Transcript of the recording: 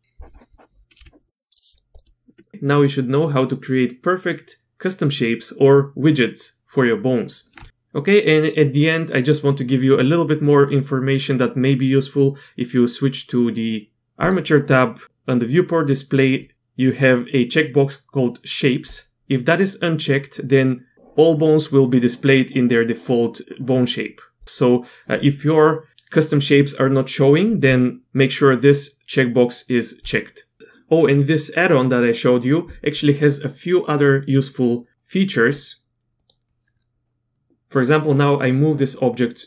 Now you should know how to create perfect custom shapes or widgets for your bones. Okay, and at the end, I just want to give you a little bit more information that may be useful. If you switch to the Armature tab on the viewport display, you have a checkbox called Shapes. If that is unchecked, then all bones will be displayed in their default bone shape. So if your custom shapes are not showing, then make sure this checkbox is checked. Oh, and this add-on that I showed you actually has a few other useful features. For example, now I move this object